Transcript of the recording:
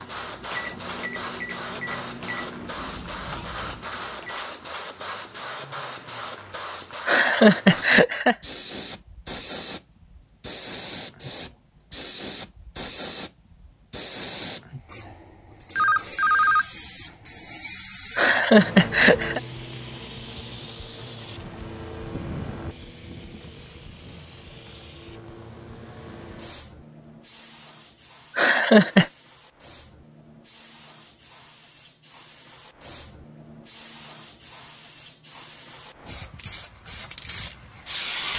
(no speech)